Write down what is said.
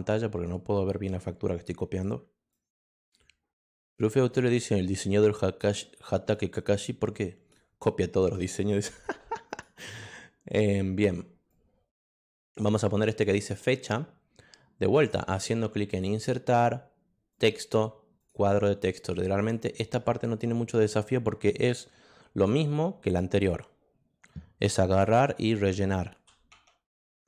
pantalla porque no puedo ver bien la factura que estoy copiando. Profe, usted le dice el diseñador Hatake Kakashi porque copia todos los diseños. Bien. Vamos a poner este que dice fecha. De vuelta, haciendo clic en insertar, texto, cuadro de texto. Realmente esta parte no tiene mucho desafío porque es lo mismo que la anterior. Es agarrar y rellenar.